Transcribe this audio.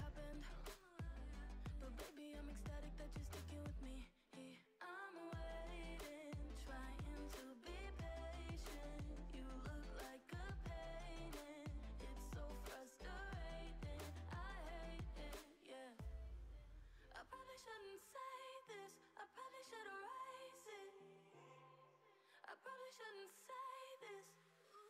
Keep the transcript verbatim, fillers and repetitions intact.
happened, but baby, I'm ecstatic that you're sticking with me. I'm waiting, trying to be patient. You look like a painting, it's so frustrating. I hate it, yeah. I probably shouldn't say this, I probably should erase it. I probably shouldn't say this.